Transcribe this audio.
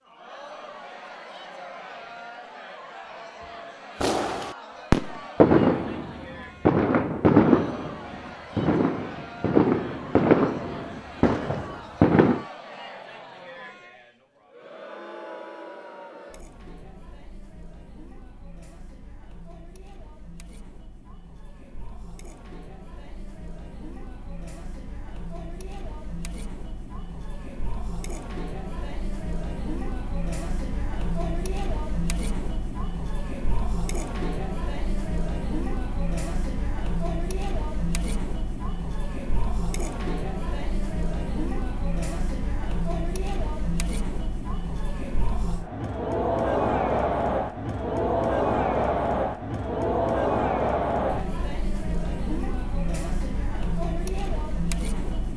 (no speech)